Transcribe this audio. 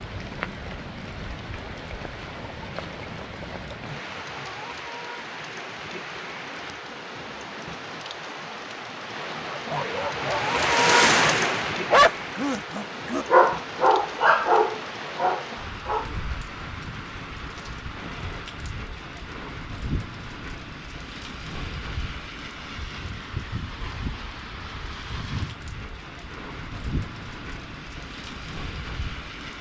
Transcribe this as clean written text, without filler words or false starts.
(no speech)